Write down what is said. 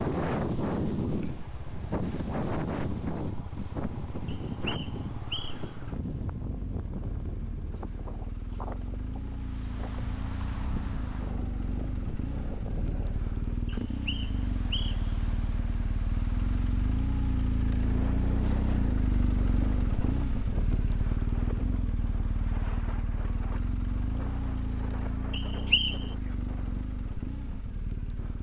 (no speech)